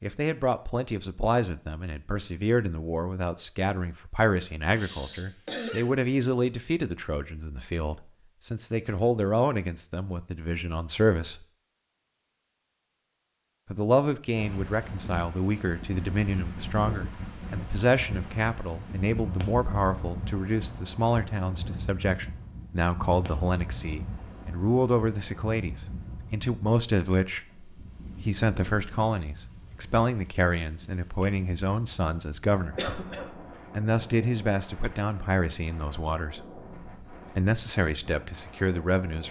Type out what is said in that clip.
If they had brought plenty of supplies with them and had persevered in the war without scattering for piracy and agriculture, they would have easily defeated the Trojans in the field, since they could hold their own against them with the division on service. But the love of gain would reconcile the weaker to the dominion of the stronger, and the possession of capital enabled the more powerful to reduce the smaller towns to subjection, now called the Hellenic Sea, and ruled over the Cyclades, into most of which he sent the first colonies, expelling the Carians and appointing his own sons as governors, and thus did his best to put down piracy in those waters, a necessary step to secure the revenues